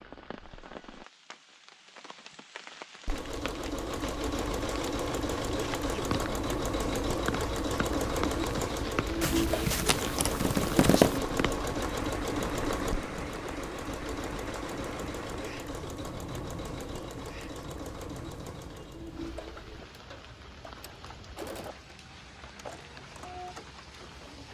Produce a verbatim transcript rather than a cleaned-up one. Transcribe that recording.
(no speech)